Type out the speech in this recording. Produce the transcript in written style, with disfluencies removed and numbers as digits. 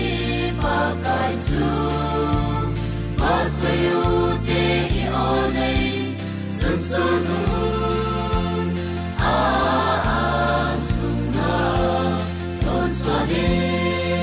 (no speech)